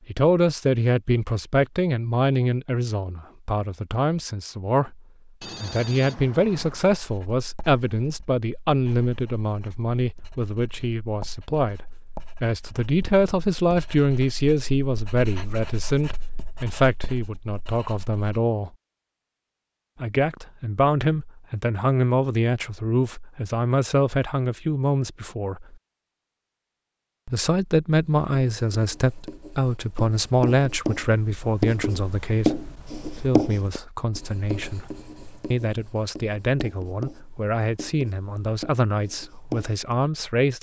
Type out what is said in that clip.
He told us that he had been prospecting and mining in Arizona part of the time since the war, and that he had been very successful was evidenced by the unlimited amount of money with which he was supplied. As to the details of his life during these years, he was very reticent. In fact, he would not talk of them at all. I gagged and bound him, and then hung him over the edge of the roof, as I myself had hung a few moments before. The sight that met my eyes as I stepped out upon a small ledge which ran before the entrance of the cave filled me with consternation. That it was the identical one where I had seen him on those other nights, with his arms raised